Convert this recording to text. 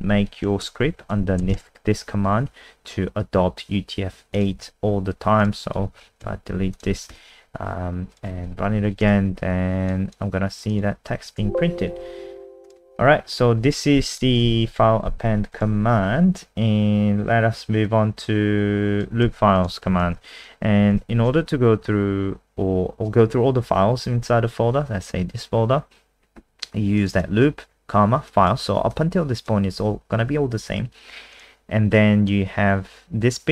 make your script underneath this command to adopt UTF-8 all the time. So if I delete this and run it again, then I'm gonna see that text being printed. Alright, so this is the file append command, and let us move on to loop files command. And in order to go through or go through all the files inside the folder, let's say this folder, you use that loop comma file. So up until this point it's all gonna be all the same, and then you have this bit